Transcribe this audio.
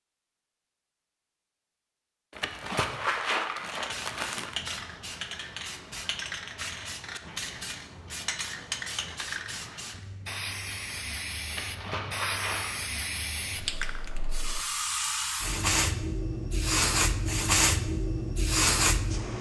(no speech)